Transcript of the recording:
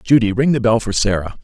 Judy, ring the bell for Sarah.